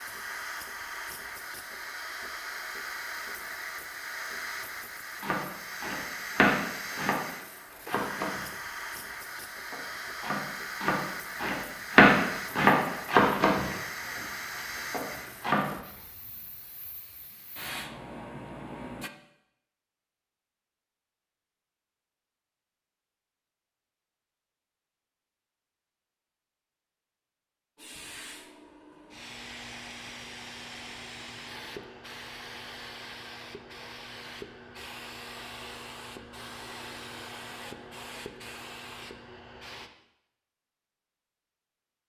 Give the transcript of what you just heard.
(no speech)